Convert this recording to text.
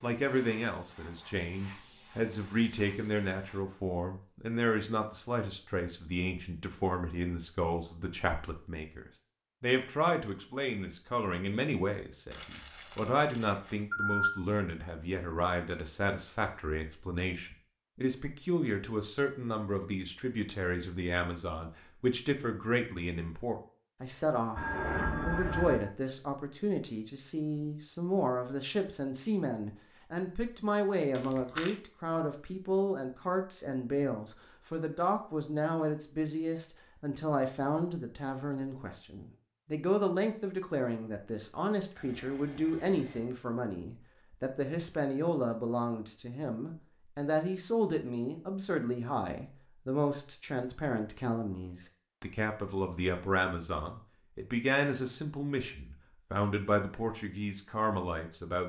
Like everything else that has changed, heads have retaken their natural form, and there is not the slightest trace of the ancient deformity in the skulls of the chaplet makers. They have tried to explain this coloring in many ways, said he, but I do not think the most learned have yet arrived at a satisfactory explanation. It is peculiar to a certain number of these tributaries of the Amazon, which differ greatly in importance. I set off, overjoyed at this opportunity to see some more of the ships and seamen, and picked my way among a great crowd of people and carts and bales, for the dock was now at its busiest until I found the tavern in question. They go the length of declaring that this honest creature would do anything for money, that the Hispaniola belonged to him, and that he sold it me absurdly high, the most transparent calumnies. The capital of the Upper Amazon, it began as a simple mission, founded by the Portuguese Carmelites about